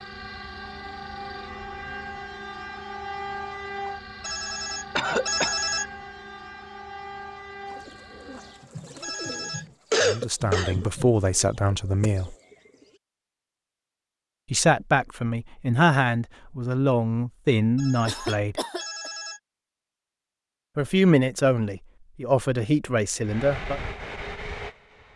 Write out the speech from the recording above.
Understanding before they sat down to the meal. She sat back from me. In her hand was a long, thin knife blade. For a few minutes only, he offered a heat ray cylinder, but